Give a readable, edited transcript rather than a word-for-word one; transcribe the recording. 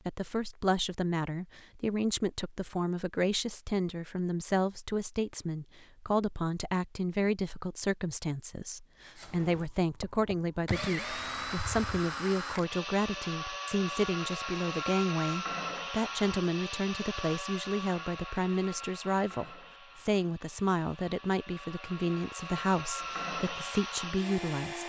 At the first blush of the matter, the arrangement took the form of a gracious tender from themselves to a statesman called upon to act in very difficult circumstances, and they were thanked accordingly by the Duke, with something of real cordial gratitude. Seen sitting just below the gangway, that gentleman returned to the place usually held by the Prime Minister's rival, saying with a smile that it might be for the convenience of the House that the seat should be utilized.